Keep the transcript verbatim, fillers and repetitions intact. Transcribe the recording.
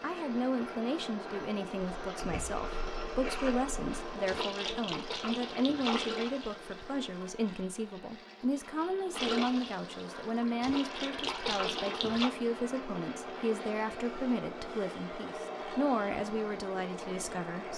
I had no inclination to do anything with books myself. Books were lessons, therefore repellent, and that anyone should read a book for pleasure was inconceivable. It is commonly said among the gauchos that when a man has proved his prowess by killing a few of his opponents, he is thereafter permitted to live in peace. Nor, as we were delighted to discover,